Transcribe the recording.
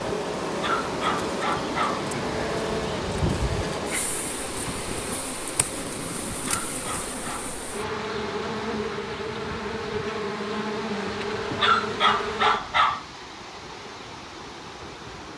(no speech)